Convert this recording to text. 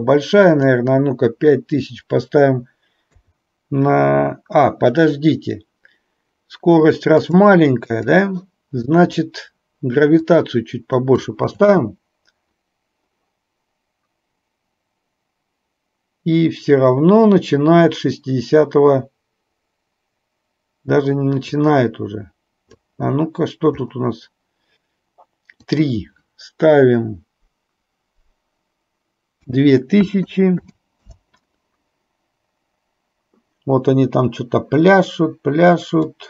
Большая, наверное, ну-ка 5000 поставим на... подождите. Скорость раз маленькая, да? Значит, гравитацию чуть побольше поставим. И все равно начинает 60-го. Даже не начинает уже. А ну-ка, что тут у нас? 3. Ставим 2000. Вот они там что-то пляшут.